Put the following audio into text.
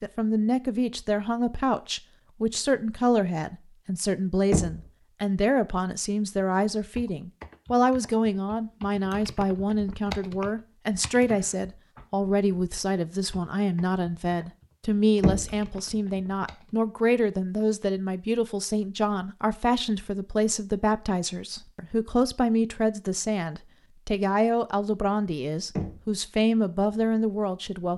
that from the neck of each there hung a pouch, which certain colour had, and certain blazon, and thereupon it seems their eyes are feeding. While I was going on, mine eyes by one encountered were, and straight I said, already with sight of this one I am not unfed. To me less ample seem they not, nor greater than those that in my beautiful St. John are fashioned for the place of the baptizers, who close by me treads the sand. Tegaio Aldobrandi is, whose fame above there in the world should welcome